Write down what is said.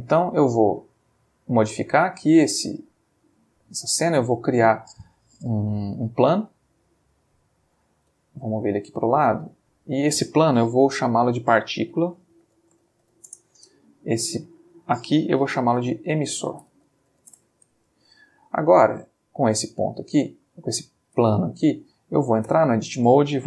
Então eu vou modificar aqui essa cena, eu vou criar um plano. Vou mover ele aqui para o lado. E esse plano eu vou chamá-lo de partícula. Esse aqui eu vou chamá-lo de emissor. Agora, com esse ponto aqui, com esse plano aqui, eu vou entrar no Edit Mode